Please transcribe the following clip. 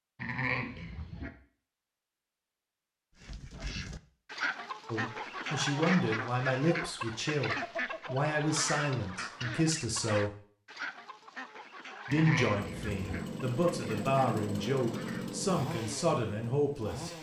And she wondered why my lips were chill, why I was silent and kissed her so. Din joint fiend, the butt of the barroom joke, sunk and sodden and hopeless.